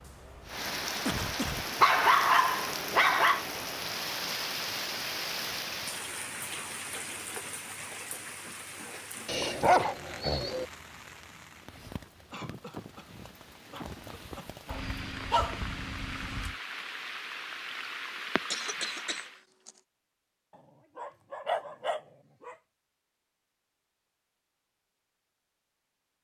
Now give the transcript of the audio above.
(no speech)